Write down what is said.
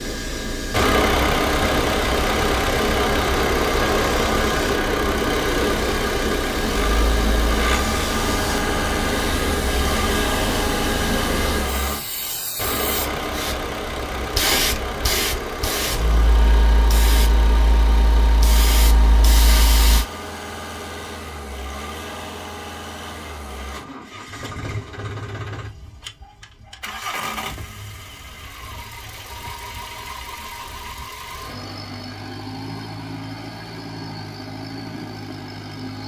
(no speech)